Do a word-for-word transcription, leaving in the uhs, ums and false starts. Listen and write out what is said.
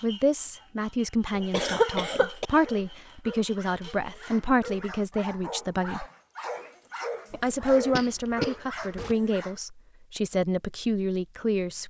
With this, Matthew's companion stopped talking, partly because she was out of breath, and partly because they had reached the buggy. "I suppose you are Mister Matthew Cuthbert of Green Gables?" she said in a peculiarly clear, sweet